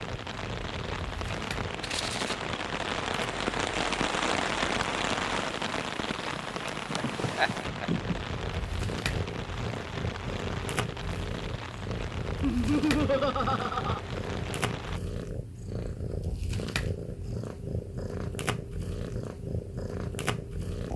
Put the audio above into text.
(no speech)